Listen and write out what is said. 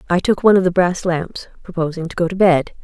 I took one of the brass lamps, proposing to go to bed.